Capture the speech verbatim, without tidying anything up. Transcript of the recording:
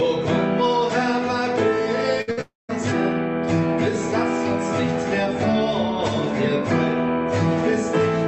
(no speech)